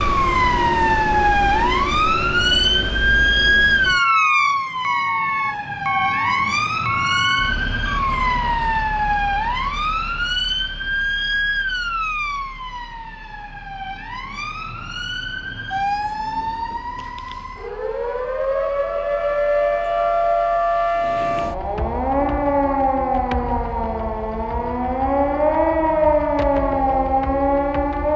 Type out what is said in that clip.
(no speech)